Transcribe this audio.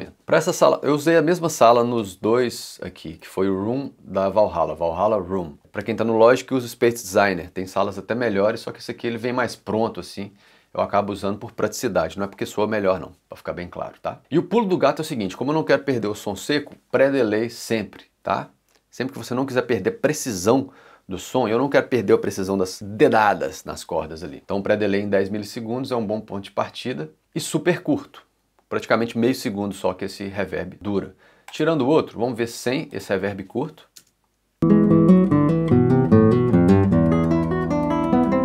Para essa sala, eu usei a mesma sala nos dois aqui, que foi o Room da Valhalla, Valhalla Room. Para quem tá no Logic, usa o Space Designer, tem salas até melhores, só que esse aqui ele vem mais pronto assim. Eu acabo usando por praticidade, não é porque soa melhor não, para ficar bem claro, tá? E o pulo do gato é o seguinte, como eu não quero perder o som seco, pré-delay sempre, tá? Sempre que você não quiser perder precisão do som, eu não quero perder a precisão das dedadas nas cordas ali. Então pré-delay em 10 milissegundos é um bom ponto de partida e super curto, praticamente meio segundo só que esse reverb dura. Tirando o outro, vamos ver sem esse reverb curto.